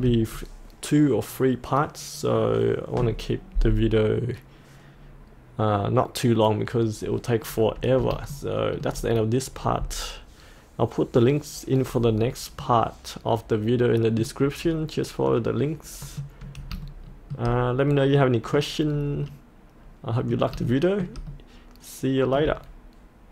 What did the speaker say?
be 2 or 3 parts, so I want to keep the video not too long because it will take forever. So that's the end of this part. I'll put the links in for the next part of the video in the description. Just follow the links. Let me know if you have any questions. I hope you liked the video. See you later.